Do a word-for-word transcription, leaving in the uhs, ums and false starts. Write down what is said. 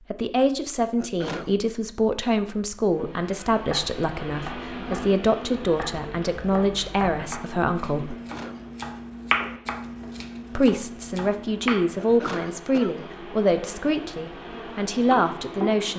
At the age of seventeen, Edith was brought home from school and established at Luckenough as the adopted daughter and acknowledged heiress of her uncle. Priests and refugees of all kinds freely, although discreetly, and he laughed at the notion